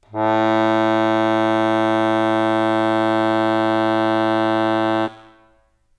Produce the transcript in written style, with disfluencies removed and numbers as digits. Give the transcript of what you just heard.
(no speech)